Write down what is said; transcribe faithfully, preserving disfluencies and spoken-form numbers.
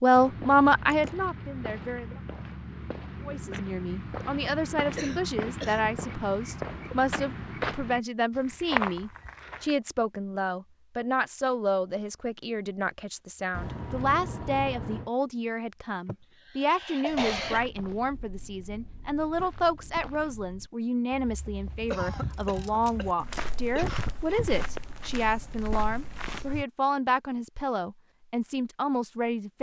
Well, Mama, I had not been there very long. Voices near me, on the other side of some bushes that I supposed must have prevented them from seeing me. She had spoken low, but not so low that his quick ear did not catch the sound. The last day of the old year had come. The afternoon was bright and warm for the season, and the little folks at Roselands were unanimously in favor of a long walk. "Dear, what is it?" she asked in alarm, for he had fallen back on his pillow and seemed almost ready to